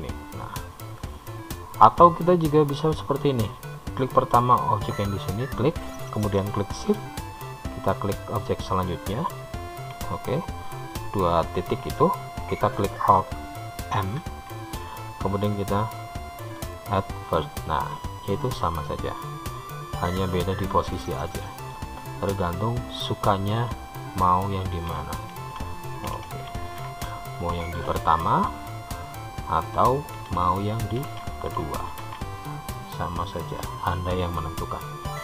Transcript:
Nah, atau kita juga bisa seperti ini, klik pertama objek yang di sini, klik, kemudian klik shift, kita klik objek selanjutnya. Oke, 2 titik itu kita klik Alt M, kemudian kita add first. Nah, itu sama saja, hanya beda di posisi aja, tergantung sukanya mau yang dimana. Oke, mau yang di pertama atau mau yang di kedua, sama saja, Anda yang menentukan.